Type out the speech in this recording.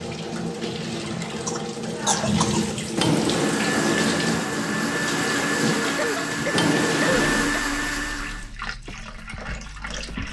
(no speech)